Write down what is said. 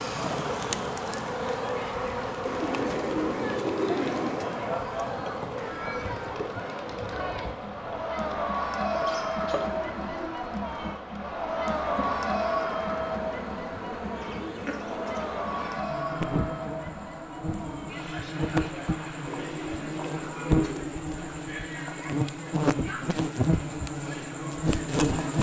(no speech)